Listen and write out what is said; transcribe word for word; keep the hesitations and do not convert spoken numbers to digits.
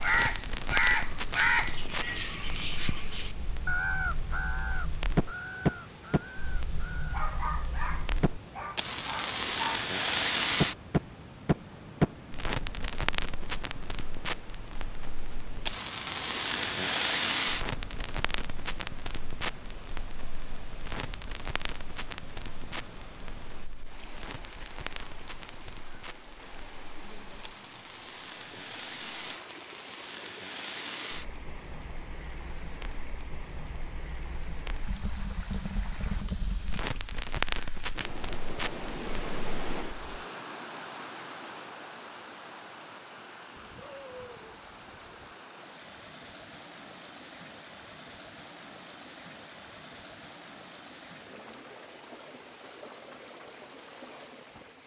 (no speech)